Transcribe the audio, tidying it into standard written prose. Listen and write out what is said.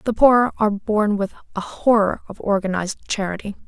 The poor are born with a horror of organized charity.